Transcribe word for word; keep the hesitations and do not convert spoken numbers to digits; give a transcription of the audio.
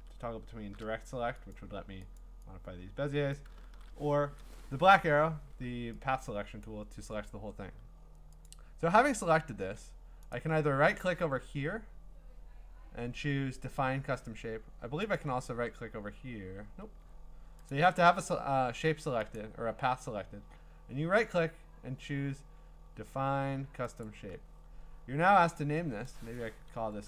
to toggle between direct select, which would let me modify these Beziers, or the black arrow, the path selection tool, to select the whole thing. So having selected this, I can either right click over here and choose define custom shape. I believe I can also right click over here. Nope. So you have to have a uh, shape selected or a path selected, and you right click and choose define custom shape. You're now asked to name this. Maybe I could call this